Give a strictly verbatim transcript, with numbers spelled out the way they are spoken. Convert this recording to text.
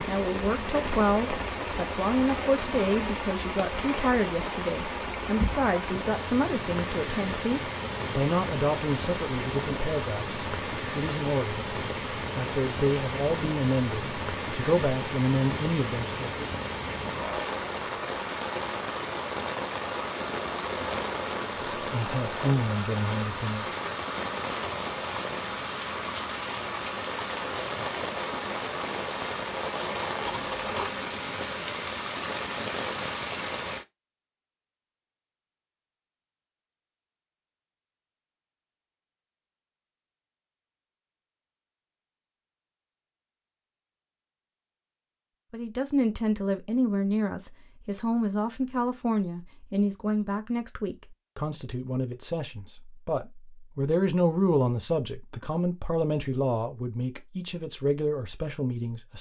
Now we'll work till twelve. That's long enough for today because you got too tired yesterday. And besides, we've got some other things to attend to. By not adopting separately the different paragraphs, it is in order, after they have all been amended, to go back and amend any of them together. And tell anyone getting home with dinner. But he doesn't intend to live anywhere near us. His home is off in California, and he's going back next week. Constitute one of its sessions. But where there is no rule on the subject, the common parliamentary law would make each of its regular or special meetings a